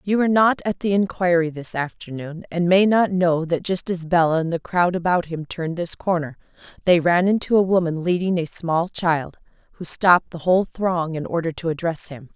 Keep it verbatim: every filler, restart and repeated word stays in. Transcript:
You were not at the inquiry this afternoon, and may not know that just as Bella and the crowd about him turned this corner, they ran into a woman leading a small child, who stopped the whole throng in order to address him.